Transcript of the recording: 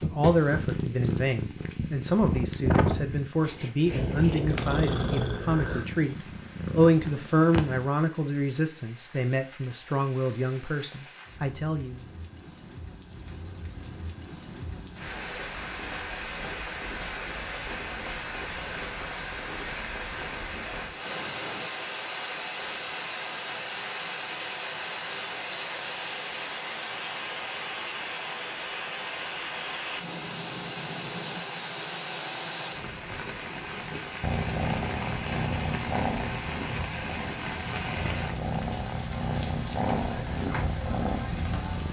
All their effort had been in vain, and some of these suitors had been forced to beat an undignified and even comic retreat, owing to the firm and ironical resistance they met from the strong-willed young person. I tell you,